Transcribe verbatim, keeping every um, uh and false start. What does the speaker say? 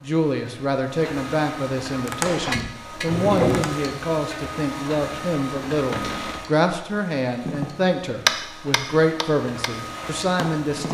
Julius, rather taken aback by this invitation, from one whom he had cause to think loved him but little, grasped her hand and thanked her with great fervency. For Simon disdained